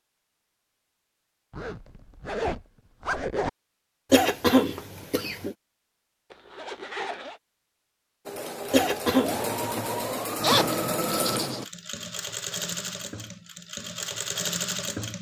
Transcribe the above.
(no speech)